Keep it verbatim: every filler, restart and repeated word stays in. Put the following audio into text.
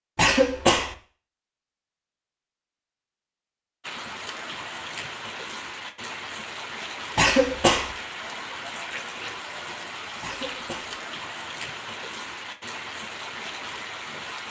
(no speech)